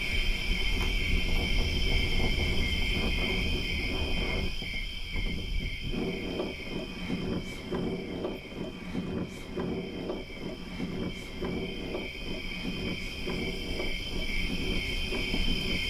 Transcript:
(no speech)